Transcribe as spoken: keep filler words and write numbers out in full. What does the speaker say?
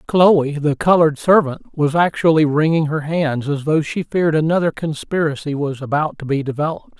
Chloe, the colored servant, was actually wringing her hands as though she feared another conspiracy was about to be developed.